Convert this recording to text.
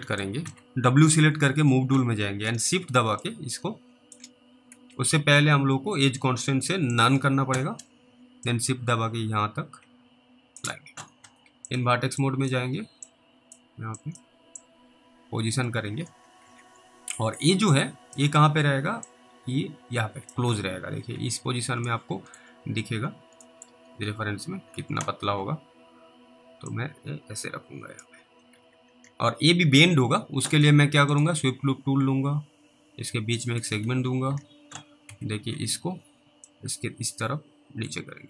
करेंगे, W select करके move tool में जाएंगे एंड शिफ्ट दबा के इसको, उससे पहले हम लोग को एज कांस्टेंट से नन करना पड़ेगा, देन शिफ्ट दबा के यहाँ तक लाएंगे। इन वर्टेक्स मोड में जाएंगे, यहाँ पे पोजीशन करेंगे और ये जो है ये कहाँ पे रहेगा, ये यहाँ पे क्लोज रहेगा। देखिए इस पोजीशन में आपको दिखेगा रेफरेंस में कितना पतला होगा, तो मैं ऐसे रखूँगा यहाँ पे, और ये भी बेंड होगा। उसके लिए मैं क्या करूँगा, स्विफ्ट लूप टूल लूँगा, इसके बीच में एक सेगमेंट दूंगा, देखिए इसको इसके इस तरफ नीचे करेंगे,